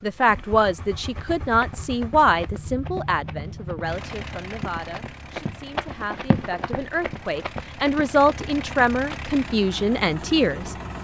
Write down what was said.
The fact was that she could not see why the simple advent of a relative from Nevada should seem to have the effect of an earthquake and result in tremor, confusion, and tears.